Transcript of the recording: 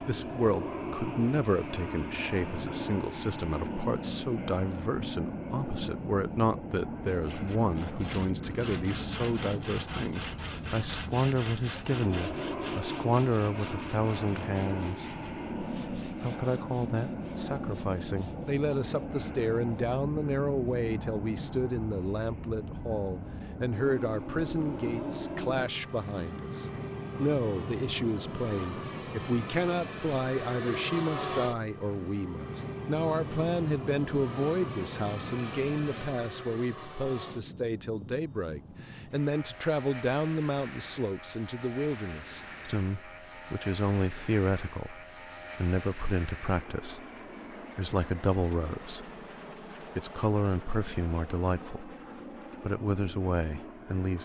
This world could never have taken shape as a single system out of parts so diverse and opposite, were it not that there is one who joins together these so diverse things. I squander what is given me, a squanderer with 1,000 hands. How could I call that sacrificing? They led us up the stair and down the narrow way till we stood in the lamplit hall and heard our prison gates clash behind us. No, the issue is plain. If we cannot fly, either she must die or we must. Now our plan had been to avoid this house and gain the pass where we proposed to stay till daybreak, and then to travel down the mountain slopes into the wilderness. Which is only theoretical and never put into practice, is like a double rose. Its color and perfume are delightful, but it withers away and leaves